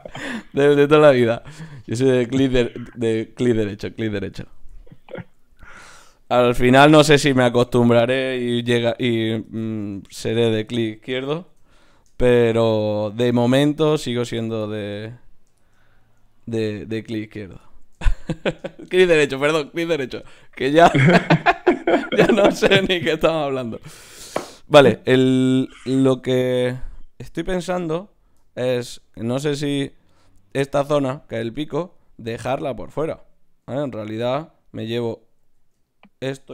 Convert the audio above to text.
De toda la vida. Yo soy de clic derecho. Al final no sé si me acostumbraré y seré de clic izquierdo. Pero de momento sigo siendo de clic izquierdo. Clic derecho, perdón, clic derecho. Que ya no sé ni qué estamos hablando. Vale, lo que estoy pensando es, no sé si esta zona, que es el pico, dejarla por fuera. En realidad me llevo esto